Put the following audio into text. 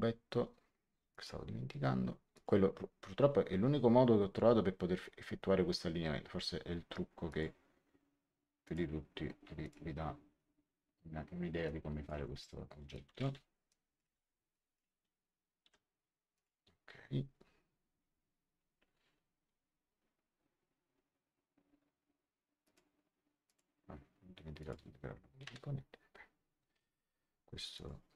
che stavo dimenticando. Quello purtroppo è l'unico modo che ho trovato per poter effettuare questo allineamento. Forse è il trucco che più di tutti vi dà un'idea di come fare questo oggetto. Ok. Ho dimenticato di creare un componente. Questo